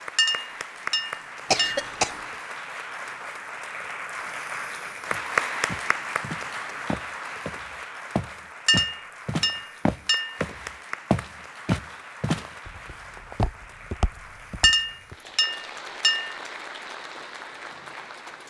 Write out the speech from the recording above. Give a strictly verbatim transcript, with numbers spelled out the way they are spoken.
(no speech)